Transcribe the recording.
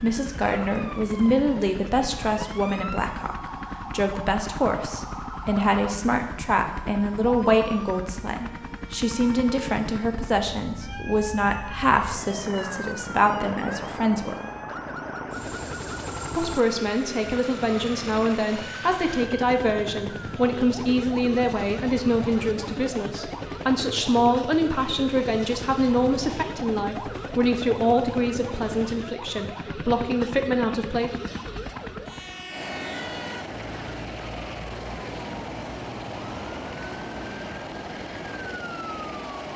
Mrs. Gardner was admittedly the best-dressed woman in Black Hawk, drove the best horse, and had a smart trap and a little white and gold sled. She seemed indifferent to her possessions, was not half so solicitous about them as her friends were. Prosperous men take a little vengeance now and then, as they take a diversion, when it comes easily in their way and is no hindrance to business. And such small, unimpassioned revenges have an enormous effect in life, running through all degrees of pleasant infliction, blocking the fit men out of place.